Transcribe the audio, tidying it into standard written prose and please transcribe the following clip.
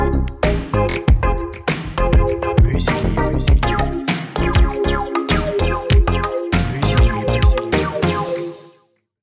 (no speech)